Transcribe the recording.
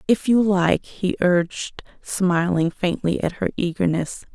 "If you like," he urged, smiling faintly at her eagerness.